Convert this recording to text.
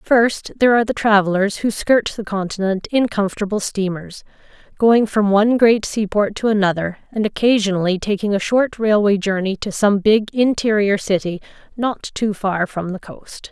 First, there are the travelers who skirt the continent in comfortable steamers, going from one great seaport to another, and occasionally taking a short railway journey to some big interior city not too far from the coast.